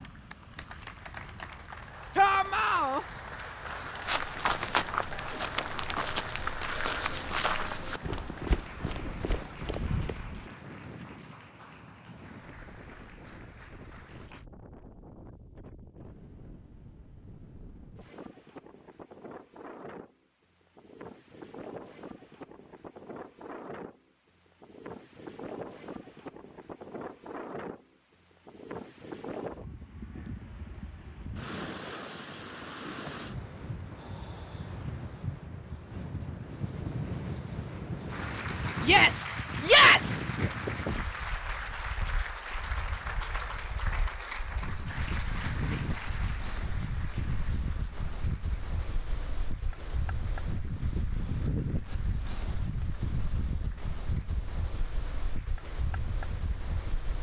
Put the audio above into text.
Come on! Yes! Yes!